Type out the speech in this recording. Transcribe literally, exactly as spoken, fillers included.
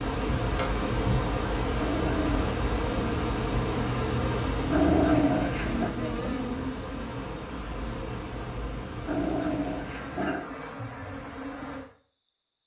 (no speech)